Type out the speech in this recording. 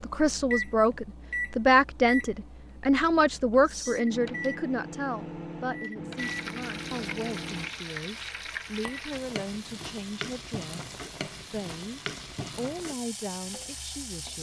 The crystal was broken, the back dented, and how much the works were injured they could not tell, but it had ceased to run. How welcome she is. Leave her alone to change her dress, bathe, or lie down if she wishes.